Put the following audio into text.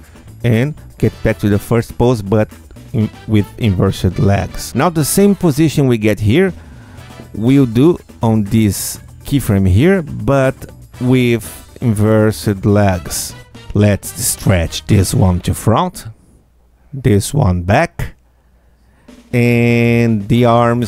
and get back to the first pose, but with inverted legs. Now the same position we get here, we'll do on this keyframe here, but with inverted legs. Let's stretch this one to front, this one back, and the arms